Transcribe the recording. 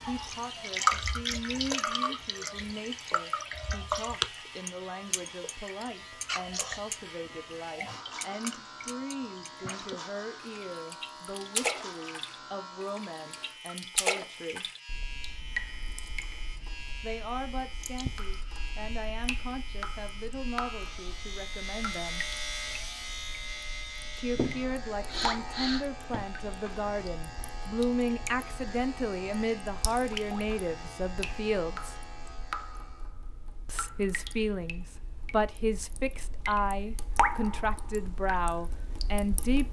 He taught her to see new beauties in nature. He talked in the language of polite and cultivated life, and breathed into her ear the witcheries of romance and poetry. They are but scanty, and I am conscious have little novelty to recommend them. She appeared like some tender plant of the garden, blooming accidentally amid the hardier natives of the fields. His feelings, but his fixed eye, contracted brow, and deep